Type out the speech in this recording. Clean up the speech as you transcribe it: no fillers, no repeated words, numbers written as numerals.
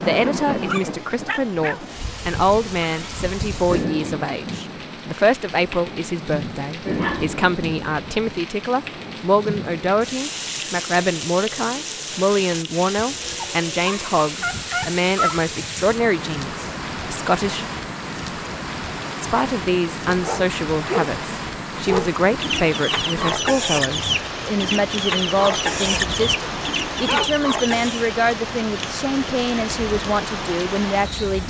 The editor is Mr. Christopher North, an old man, 74 years of age. The 1st of April is his birthday. His company are Timothy Tickler, Morgan O'Doherty, MacRabin Mordecai, Mullion Warnell, and James Hogg, a man of most extraordinary genius, Scottish. In spite of these unsociable habits, she was a great favourite with her schoolfellows. Inasmuch as it involves the thing's existence, it determines the man to regard the thing with the same pain as he was wont to do when it actually